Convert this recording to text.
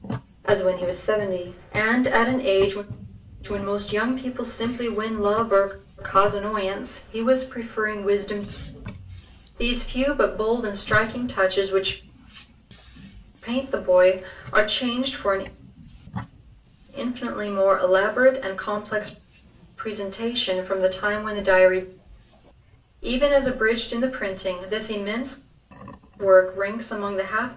as when he was 70, and at an age when most young people simply win love or cause annoyance, he was preferring wisdom. These few but bold and striking touches which paint the boy are changed for an infinitely more elaborate and complex presentation from the time when the diary. Even as abridged in the printing, this immense work ranks among the half